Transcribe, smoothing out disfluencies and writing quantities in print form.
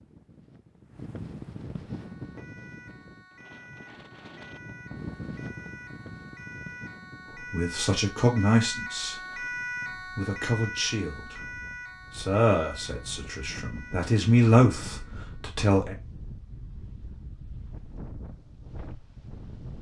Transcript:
With such a cognizance, with a covered shield. Sir, said Sir Tristram, that is me loath to tell